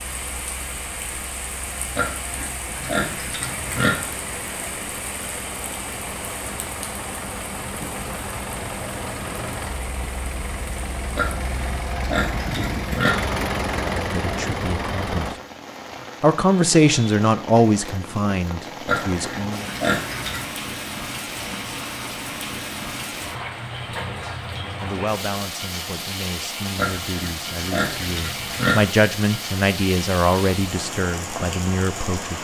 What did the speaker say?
Our conversations are not always confined to his own. The well-balancing of what you may esteem your duties, I leave to you. My judgments and ideas are already disturbed by the near approach of